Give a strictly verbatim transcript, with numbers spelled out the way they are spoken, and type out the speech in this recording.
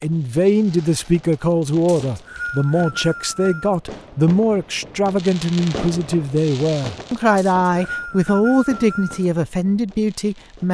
In vain did the speaker call to order. The more checks they got, the more extravagant and inquisitive they were. Cried I, with all the dignity of offended beauty,